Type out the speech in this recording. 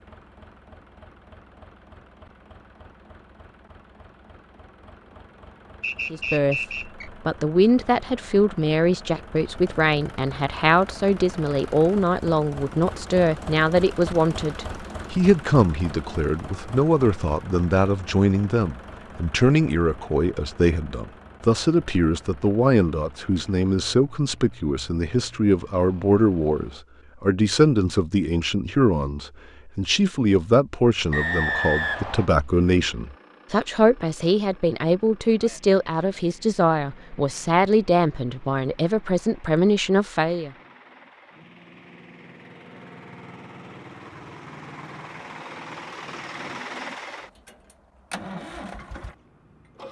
His birth. But the wind that had filled Mary's jackboots with rain and had howled so dismally all night long would not stir now that it was wanted. He had come, he declared, with no other thought than that of joining them, and turning Iroquois as they had done. Thus it appears that the Wyandots, whose name is so conspicuous in the history of our border wars, are descendants of the ancient Hurons, and chiefly of that portion of them called the Tobacco Nation. Such hope as he had been able to distill out of his desire was sadly dampened by an ever-present premonition of failure.